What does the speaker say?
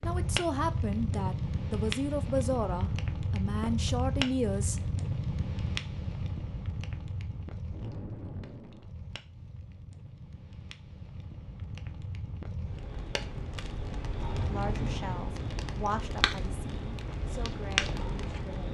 Now it so happened that the Wazir of Basora, a man short in years, larger shells washed up by the sea, so gray